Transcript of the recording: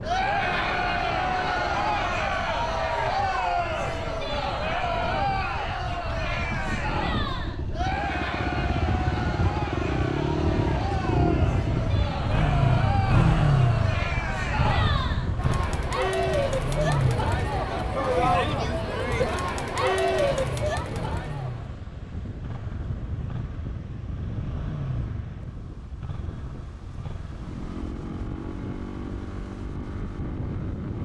(no speech)